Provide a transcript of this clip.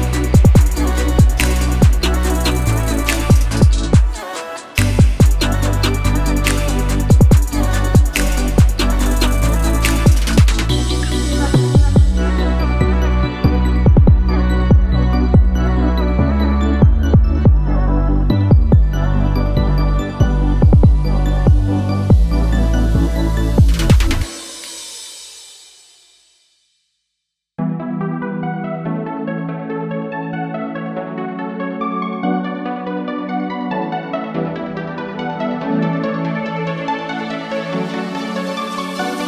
(no speech)